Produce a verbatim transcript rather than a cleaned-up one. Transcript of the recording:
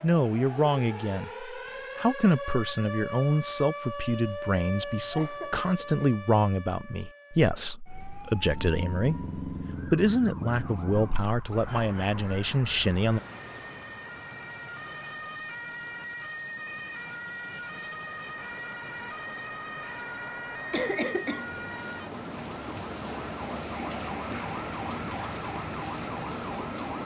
No, you're wrong again. How can a person of your own self-reputed brains be so constantly wrong about me? Yes, objected Amory, but isn't it lack of willpower to let my imagination shinny on the...